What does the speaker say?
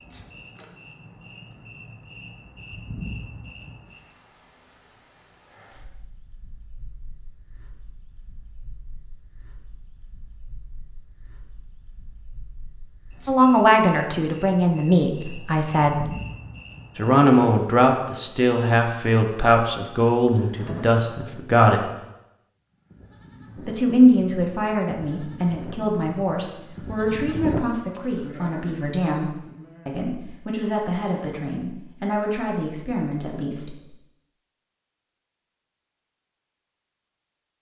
Along a wagon or two to bring in the meat, I said. Geronimo dropped the still half-filled pouch of gold into the dust and forgot it. The 2 Indians who had fired at me and had killed my horse were retreating across the creek on a beaver dam wagon, which was at the head of the train, and I would try the experiment at least.